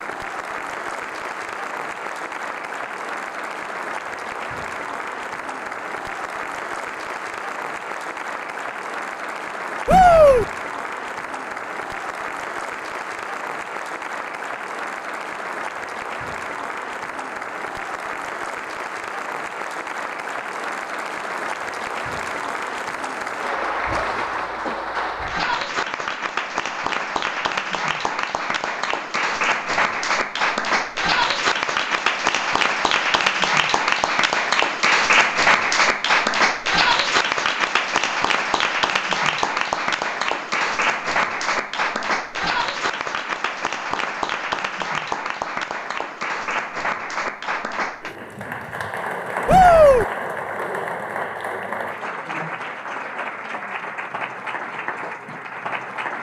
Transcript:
(no speech)